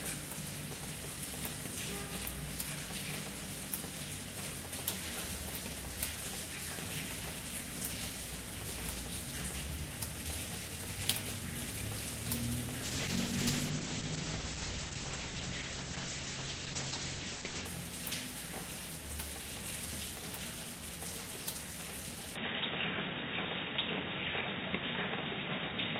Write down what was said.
(no speech)